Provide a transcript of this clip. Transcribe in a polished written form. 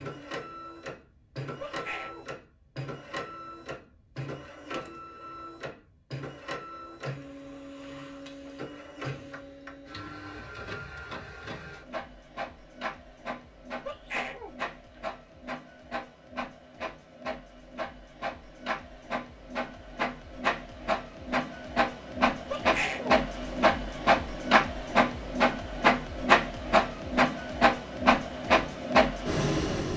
(no speech)